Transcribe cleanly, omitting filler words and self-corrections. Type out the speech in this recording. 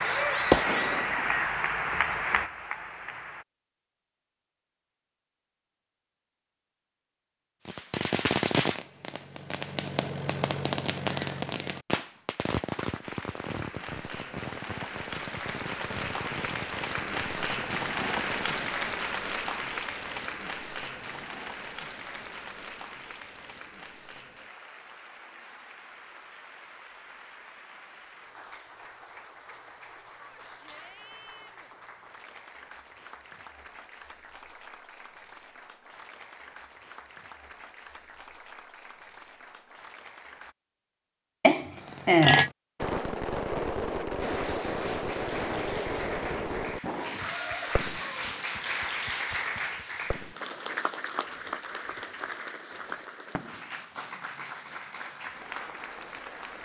(no speech)